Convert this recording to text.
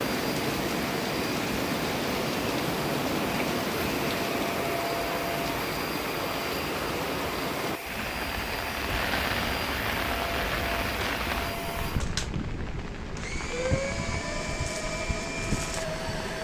(no speech)